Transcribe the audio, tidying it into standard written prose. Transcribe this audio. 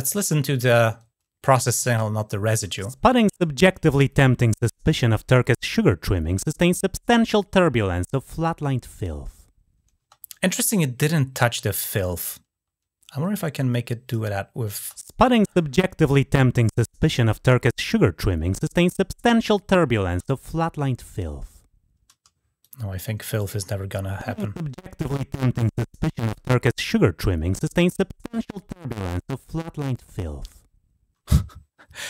Let's listen to the process signal, not the residue. Spotting's subjectively tempting suspicion of Turkish sugar trimming sustained substantial turbulence of flatlined filth. Interesting, it didn't touch the filth. I wonder if I can make it do that with... Spotting's subjectively tempting suspicion of Turkish sugar trimming sustained substantial turbulence of flatlined filth. No, I think filth is never gonna happen. Subjectively tempting suspicion of Turkish sugar trimming sustained substantial turbulence of flatlined filth.